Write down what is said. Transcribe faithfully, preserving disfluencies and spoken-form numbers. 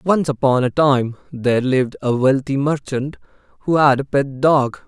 Once upon a time, there lived a wealthy merchant who had a pet dog.